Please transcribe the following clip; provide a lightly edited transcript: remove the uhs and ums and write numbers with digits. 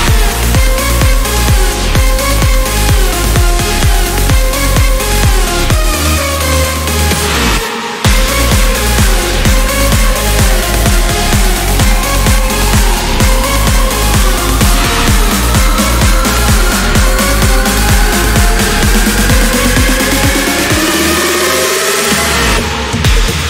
(no speech)